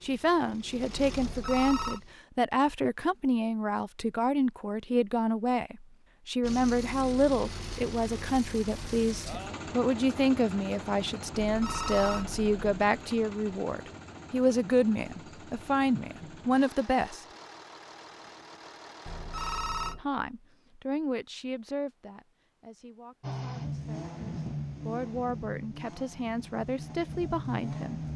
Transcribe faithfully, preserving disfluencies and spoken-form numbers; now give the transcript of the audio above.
She found she had taken for granted that after accompanying Ralph to Gardencourt he had gone away. She remembered how little it was a country that pleased him. What would you think of me if I should stand still and see you go back to your reward? He was a good man, a fine man, one of the best. Time, during which she observed that, as he walked beside his hostess, Lord Warburton kept his hands rather stiffly behind him.